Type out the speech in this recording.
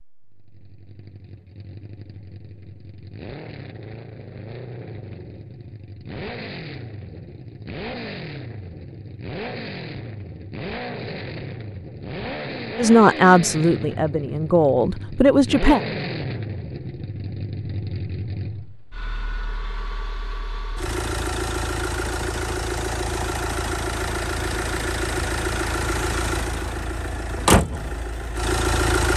It was not absolutely ebony and gold, but it was Japan.